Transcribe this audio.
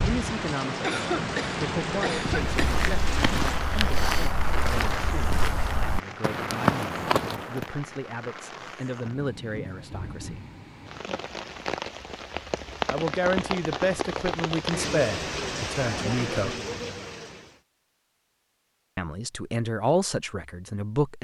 In this economic system, the quiet takes a of the princely abbots and of the military aristocracy. I will guarantee the best equipment we can spare. Return to Nico. Families to enter all such records in a book